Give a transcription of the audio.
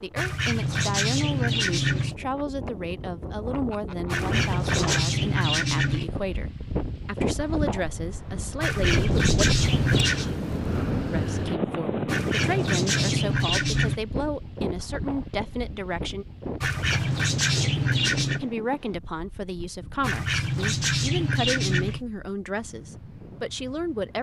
The Earth in its diurnal revolutions travels at the rate of a little more than 1,000 miles an hour at the equator. After several addresses, a slight lady with white breasts came forward. The trade winds are so called because they blow in a certain definite direction and can be reckoned upon for the use of commerce, even cutting and making her own dresses. But she learned whatever